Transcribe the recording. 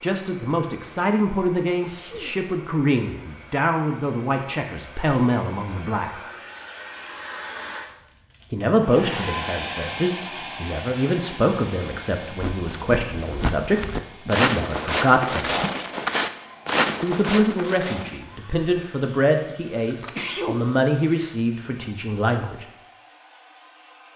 Just at the most exciting point of the game the ship would careen, and down would go the white checkers pell mell among the black. He never boasted of his ancestors, never even spoke of them except when he was questioned on the subject, but he never forgot them. He was a political refugee, dependent for the bread he ate on the money he received for teaching language.